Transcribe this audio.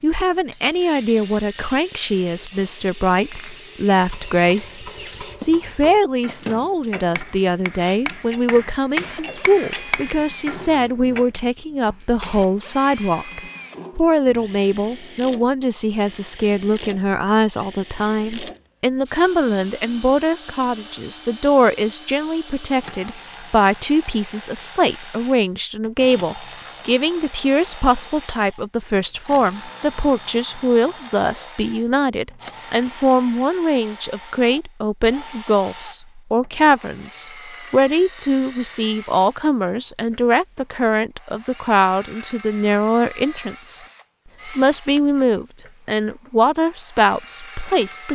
You haven't any idea what a crank she is, Mr. Bright, laughed Grace. She fairly snarled at us the other day when we were coming from school because she said we were taking up the whole sidewalk. Poor little Mabel, no wonder she has a scared look in her eyes all the time. In the Cumberland and Border cottages, the door is generally protected by 2 pieces of slate arranged in a gable, giving the purest possible type of the first form. The porches will thus be united, and form one range of great open gulfs, or caverns, ready to receive all comers and direct the current of the crowd into the narrower entrance. Must be removed, and water spouts placed